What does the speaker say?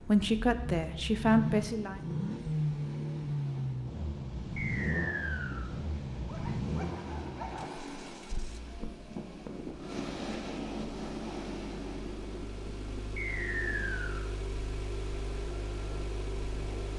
When she got there, she found Bessie lying.